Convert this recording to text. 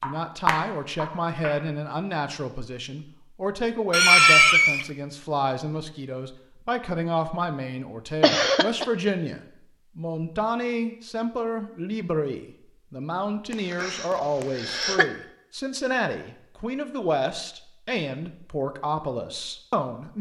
Do not tie or check my head in an unnatural position, or take away my best defense against flies and mosquitoes by cutting off my mane or tail. West Virginia. Montani semper liberi. The mountaineers are always free. Cincinnati. Queen of the West and Porkopolis.